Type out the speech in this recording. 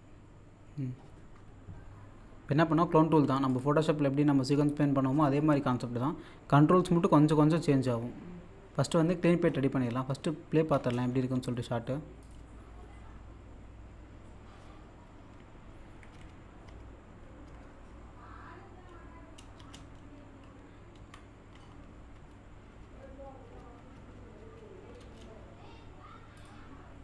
இப்போ என்ன பண்ணோம், க்ளோன் டூல் தான். நம்ம ஃபோட்டோஷாப்பில் எப்படி நம்ம சீக்வன்ஸ் பிளான் பண்ணுவோமோ அதே மாதிரி கான்செப்ட் தான். கண்ட்ரோல்ஸ் மட்டும் கொஞ்சம் சேஞ்ச் ஆகும். ஃபஸ்ட்டு வந்து க்ளீன் பேட் ரெடி பண்ணிடலாம். ஃபஸ்ட்டு ப்ளே பார்த்துடலாம் எப்படி இருக்குன்னு சொல்லிட்டு ஷார்ட்டு.